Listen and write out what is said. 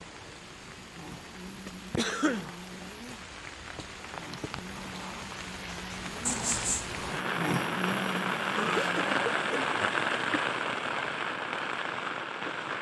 (no speech)